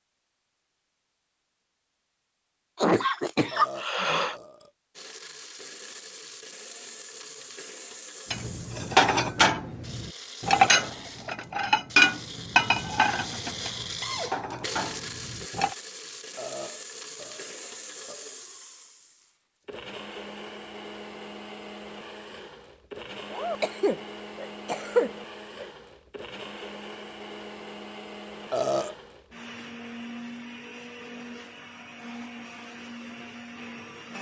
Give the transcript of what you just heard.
(no speech)